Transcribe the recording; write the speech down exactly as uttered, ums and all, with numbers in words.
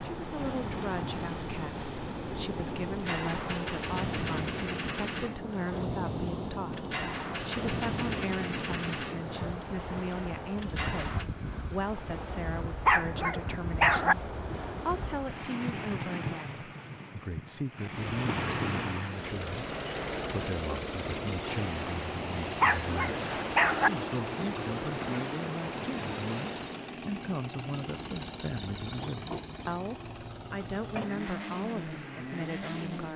She was a little drudge about cats. She was given her lessons at odd times and expected to learn without being taught. She was sent on errands by Miss Minchin, Miss Amelia, and the cook. "Well," said Sarah with courage and determination, "I'll tell it to you over again." The great secret was never seen to be immature, but there was a bit more change over the weeks as well. She's both beautiful and slowly like children, and comes of one of the first families of the village. "Oh, I don't remember all of it," admitted Ermengarde.